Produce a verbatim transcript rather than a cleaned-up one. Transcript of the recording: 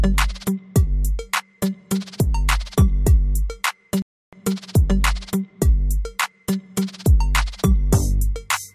(no speech)